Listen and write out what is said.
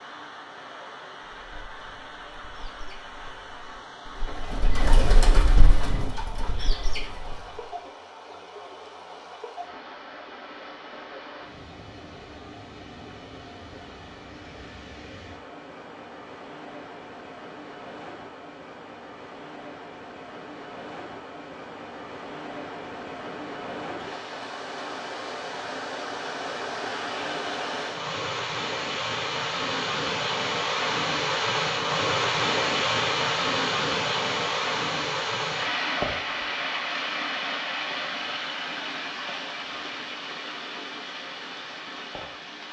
(no speech)